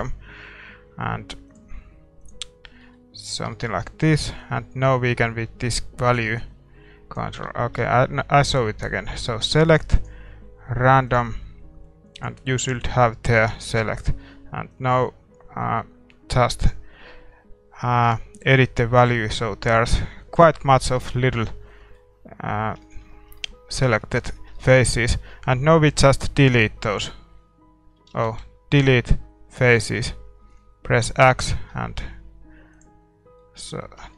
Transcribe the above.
and something like this, and now we can with this value control. Okay, I saw it again. So select random, and you should have there select, and now just edit the value. So there's quite much of little selected faces, and now we just delete those. Oh, delete faces, press X, and so